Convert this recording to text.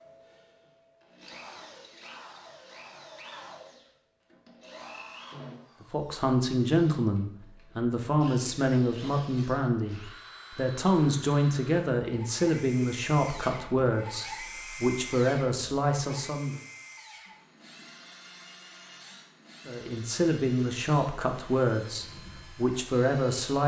The fox-hunting gentleman and the farmers smelling of mutton brandy, their tongues joined together in syllabing the sharp-cut words, which forever slice asunder